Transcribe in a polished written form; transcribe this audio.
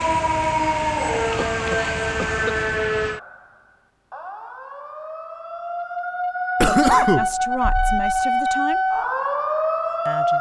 Asteroids most of the time.